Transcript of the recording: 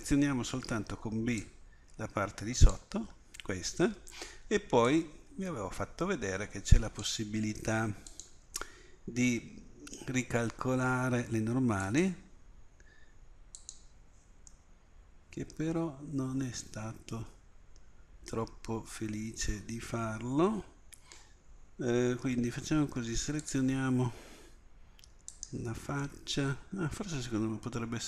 selezioniamo soltanto con B la parte di sotto, questa, e poi vi avevo fatto vedere che c'è la possibilità di ricalcolare le normali, che però non è stato troppo felice di farlo. Quindi facciamo così, selezioniamo la faccia, forse secondo me potrebbe essere